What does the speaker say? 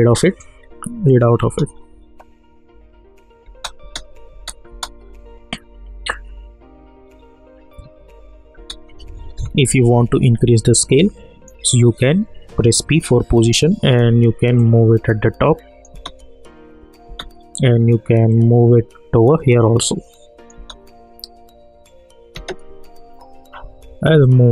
read out of it. If you want to increase the scale, so you can press P for position and you can move it at the top, and you can move it over here also. I'll move